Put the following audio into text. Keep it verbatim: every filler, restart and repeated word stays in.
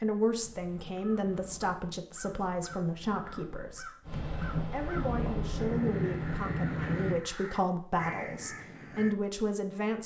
And a worse thing came than the stoppage of the supplies from the shopkeepers. Every boy had a shilling a week pocket money which we called battels, and which was advanced